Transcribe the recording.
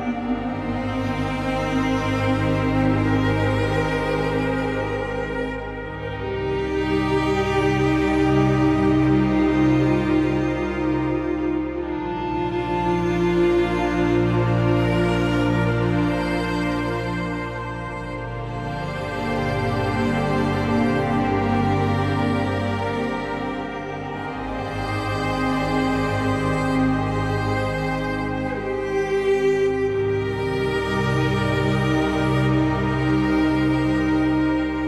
(no speech)